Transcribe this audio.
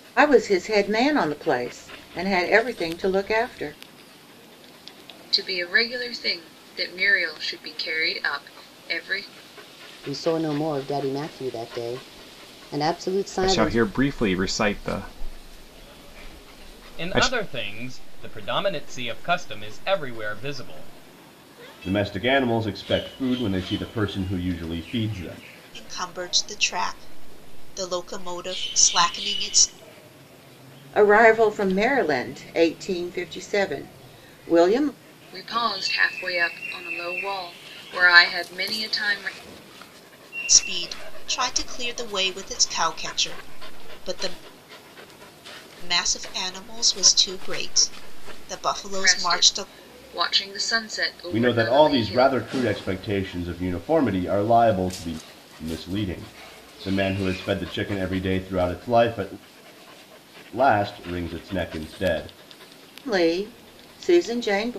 I was his head man on the place, and had everything to look after. To be a regular thing that Muriel should be carried up every... We saw no more of Daddy Matthew that day. An absolute silence... I shall here briefly recite the... In other things, the predominancy of custom is everywhere visible. Domestic animals expect food when they see the person who usually feeds them. Encumbered the track, the locomotive slackening its... Arrival from Maryland, 1857. William... We paused halfway up on a low wall, where I had many a time... Speed tried to clear the way with its cowcatcher, but the mass of animals was too great. The buffaloes marched up, watching the sunset over. We know that all these rather crude expectations of uniformity are liable to be misleading. The man who has fed the chicken every day throughout its life at last wrings its neck instead. Lee, Susan Jane